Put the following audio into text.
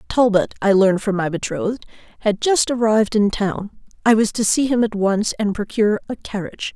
Talbot, I learned from my betrothed, had just arrived in town. I was to see him at once and procure a carriage.